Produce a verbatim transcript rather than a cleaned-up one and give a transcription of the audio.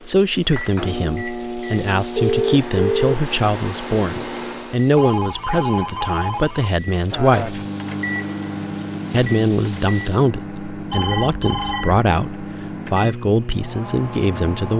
So she took them to him, and asked him to keep them till her child was born. And no one was present at the time but the headman's wife. The headman was dumbfounded, and reluctantly brought out five gold pieces and gave them to the